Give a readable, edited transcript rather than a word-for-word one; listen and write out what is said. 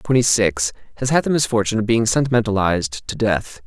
26, has had the misfortune of being sentimentalized to death.